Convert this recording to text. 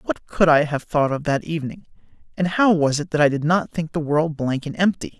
What could I have thought of that evening? And how was it that I did not think the world blank and empty?